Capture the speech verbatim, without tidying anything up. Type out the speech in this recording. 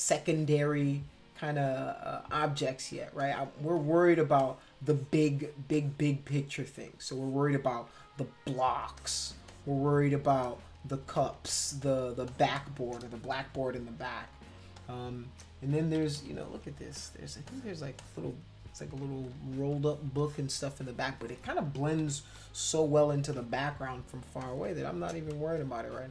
secondary kind of uh, objects yet, right? I, we're worried about the big, big, big picture thing. So we're worried about the blocks. We're worried about the cups, the the backboard, or the blackboard in the back. Um, and then there's, you know, look at this. There's, I think there's like a little, it's like a little rolled up book and stuff in the back, but it kind of blends so well into the background from far away that I'm not even worried about it right now.